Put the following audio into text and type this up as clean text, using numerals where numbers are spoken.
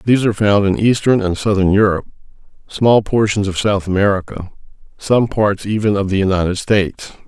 These are found in Eastern and Southern Europe, small portions of South America, some parts even of the United States.